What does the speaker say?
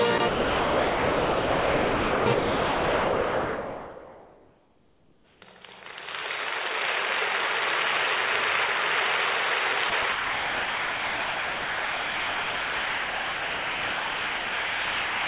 (no speech)